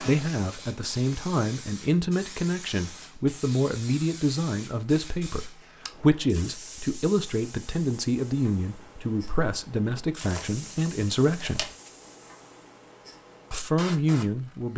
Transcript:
they have at the same time an intimate connection with the more immediate design of this paper, which is to illustrate the tendency of the Union to repress domestic faction and insurrection. A firm union will